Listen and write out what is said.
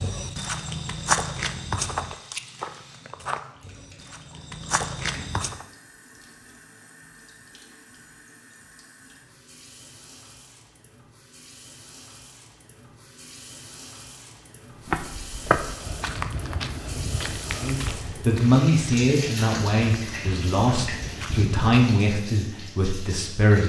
But money saved in that way is lost through time wasted with disparity.